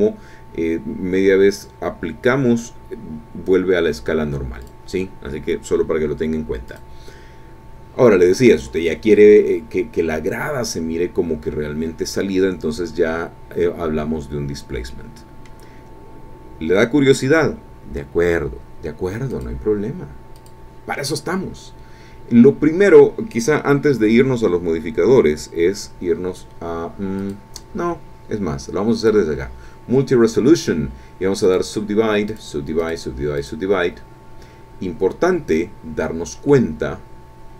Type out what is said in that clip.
media vez aplicamos, vuelve a la escala normal, ¿sí? Así que solo para que lo tenga en cuenta. Ahora, le decía, si usted ya quiere que la grada se mire como que realmente salida, entonces ya hablamos de un displacement. ¿Le da curiosidad? De acuerdo, no hay problema. Para eso estamos. Lo primero, quizá antes de irnos a los modificadores, es irnos a... no, es más, lo vamos a hacer desde acá. Multi-resolution, y vamos a dar subdivide. Importante darnos cuenta